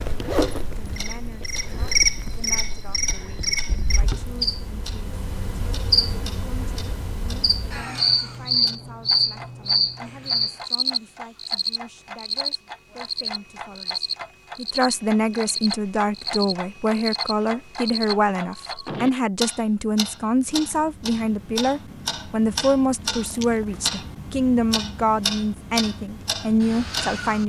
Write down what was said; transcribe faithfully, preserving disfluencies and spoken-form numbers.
He thrust the negress into a dark doorway where her collar hid her well enough, and had just time to ensconce himself behind a pillar when the foremost pursuer reached him. Kingdom of God means anything, and you shall find